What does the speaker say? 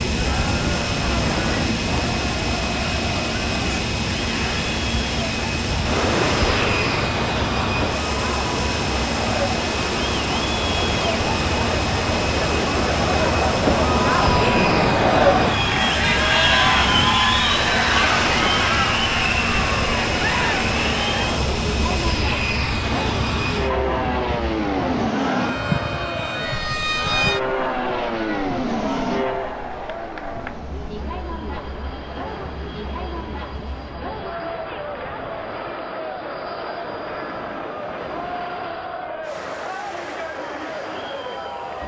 (no speech)